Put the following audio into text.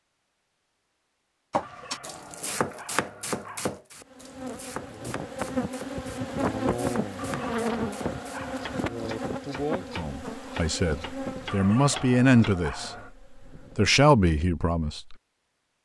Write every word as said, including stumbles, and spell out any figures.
I said, "There must be an end to this." "There shall be," he promised.